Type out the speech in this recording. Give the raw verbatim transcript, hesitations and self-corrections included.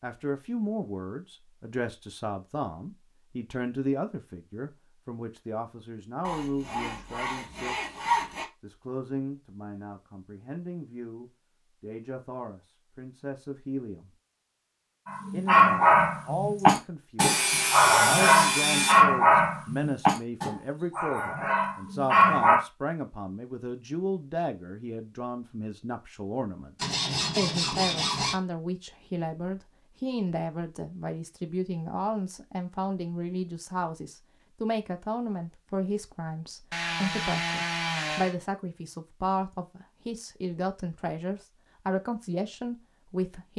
After a few more words, addressed to Sabtham, he turned to the other figure, from which the officers now removed the enshrouding silks, disclosing to my now comprehending view Dejah Thoris, Princess of Helium. In her, all was confused. Mighty grand swords menaced me from every quarter, and Sabtham sprang upon me with a jeweled dagger he had drawn from his nuptial ornament. With the terrors under which he labored, he endeavored, by distributing alms and founding religious houses, to make atonement for his crimes, and to purchase, by the sacrifice of part of his ill-gotten treasures, a reconciliation with